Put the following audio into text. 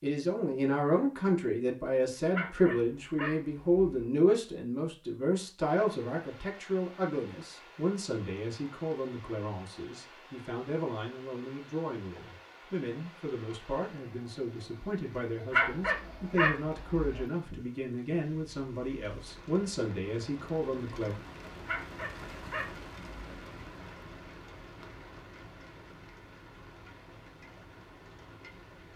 It is only in our own country that by a sad privilege we may behold the newest and most diverse styles of architectural ugliness. One Sunday, as he called on the Clarences, he found Eveline alone in the drawing room. Women, for the most part, have been so disappointed by their husbands that they have not courage enough to begin again with somebody else. One Sunday, as he called on the Clarences,